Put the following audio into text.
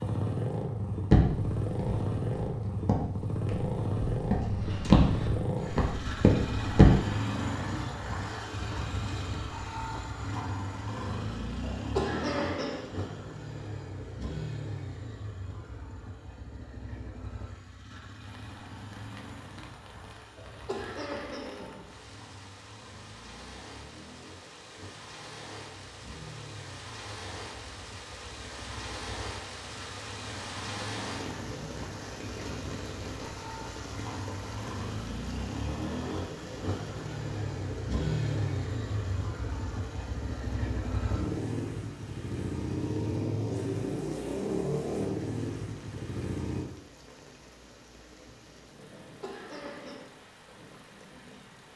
(no speech)